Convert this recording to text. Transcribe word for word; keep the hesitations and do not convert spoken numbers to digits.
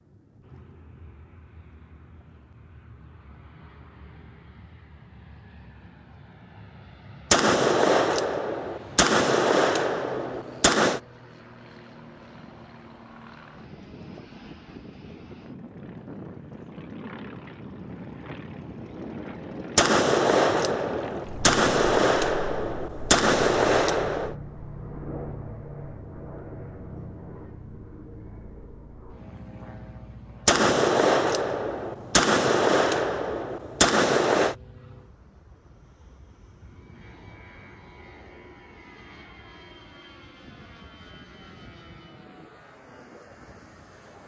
(no speech)